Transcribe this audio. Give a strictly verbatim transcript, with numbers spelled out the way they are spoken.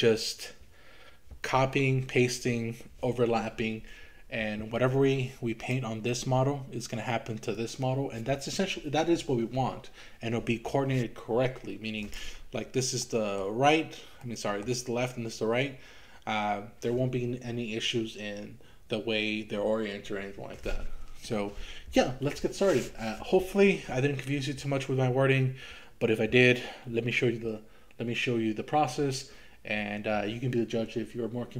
just copying, pasting, overlapping, and whatever we, we paint on this model is going to happen to this model. And that's essentially, that is what we want. And it'll be coordinated correctly, meaning like this is the right, I mean, sorry, this is the left and this is the right. Uh, there won't be any issues in the way they're oriented or anything like that. So yeah, let's get started. Uh, hopefully I didn't confuse you too much with my wording, but if I did, let me show you the, let me show you the process, and uh, you can be the judge if you're more confused.